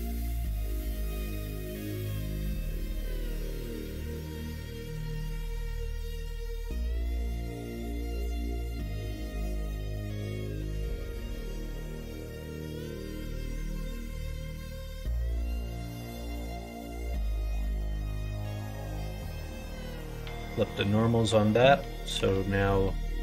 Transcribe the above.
Flip the normals on that, so now